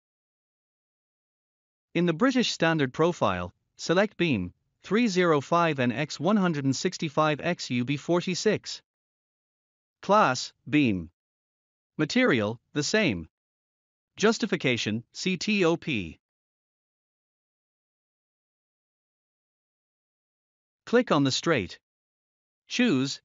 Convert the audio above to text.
In the British standard profile, select beam 305 NX 165X UB46. Class, beam. Material, the same. Justification, CTOP. Click on the straight. Choose